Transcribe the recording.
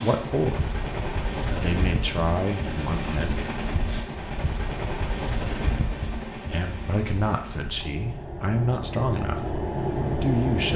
What for? That they may try one head. But I cannot, said she. I am not strong enough. Do you,